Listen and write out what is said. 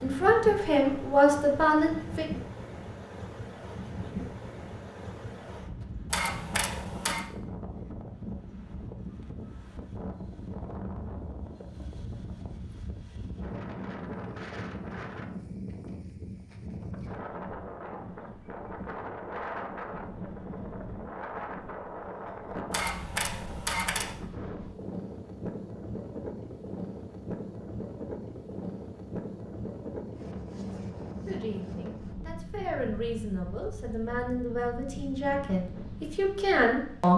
In front of him was the pallid figure. Good evening. That's fair and reasonable, said the man in the velveteen jacket. If you can...